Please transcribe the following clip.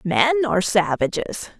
Men are savages.